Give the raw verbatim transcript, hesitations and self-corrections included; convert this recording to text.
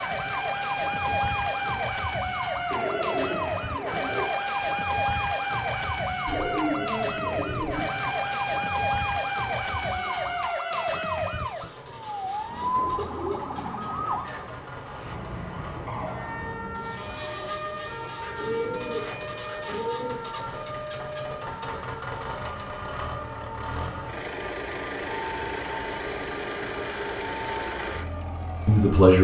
The pleasure